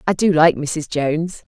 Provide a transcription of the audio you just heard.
I do like Mrs. Jones.